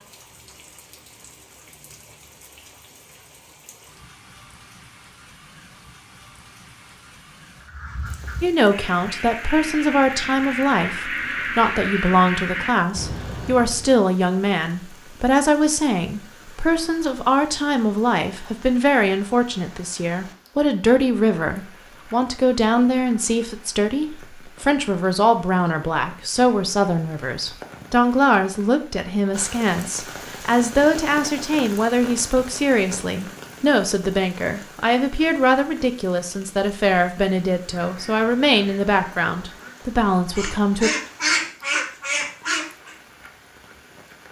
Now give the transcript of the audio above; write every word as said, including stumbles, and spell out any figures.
You know, Count, that persons of our time of life, not that you belong to the class, you are still a young man, but as I was saying, persons of our time of life have been very unfortunate this year. What a dirty river! Want to go down there and see if it's dirty? French rivers all brown or black, so were southern rivers. Danglars looked at him askance, as though to ascertain whether he spoke seriously. No, said the banker, I have appeared rather ridiculous since that affair of Benedetto, so I remain in the background. The balance would come to...